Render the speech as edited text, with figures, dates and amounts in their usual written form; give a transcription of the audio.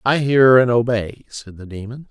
"I hear and obey," said the demon.